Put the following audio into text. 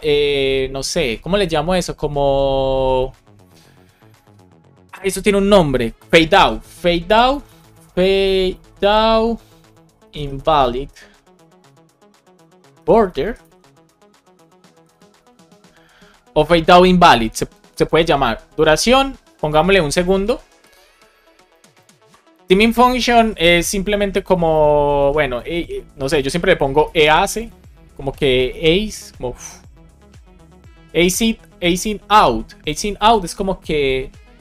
no sé, ¿cómo le llamo eso? Como... Eso tiene un nombre. Fade out, invalid, border, o fade out invalid, se puede llamar. Duración, pongámosle un segundo. Timing function es simplemente como, bueno, no sé, yo siempre le pongo eace, como que ace, como acing out es como que